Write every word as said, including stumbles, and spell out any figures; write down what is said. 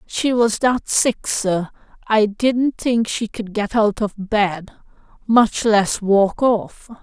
She was that sick, sir, I didn't think she could get out of bed, much less walk off.